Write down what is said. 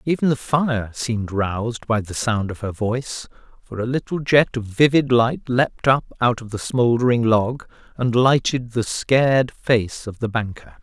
Even the fire seemed roused by the sound of her voice, for a little jet of vivid light leapt up out of the smouldering log and lighted the scared face of the banker.